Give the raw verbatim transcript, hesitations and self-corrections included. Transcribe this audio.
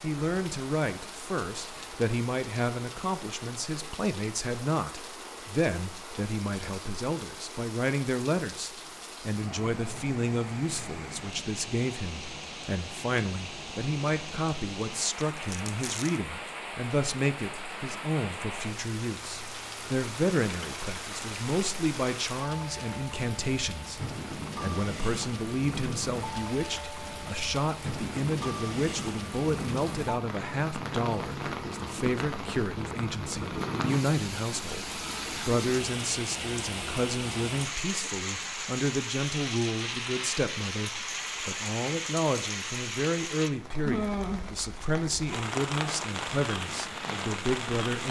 He learned to write, first, that he might have an accomplishments his playmates had not, then that he might help his elders by writing their letters, and enjoy the feeling of usefulness which this gave him, and finally that he might copy what struck him in his reading, and thus make it his own for future use. Their veterinary practice was mostly by charms and incantations, and when a person believed himself bewitched, a shot at the image of the witch with a bullet melted out of a half dollar was the favorite curative agency in the united household. Brothers and sisters and cousins living peacefully under the gentle rule of the good stepmother, but all acknowledging from a very early period the supremacy in goodness and cleverness of their big brother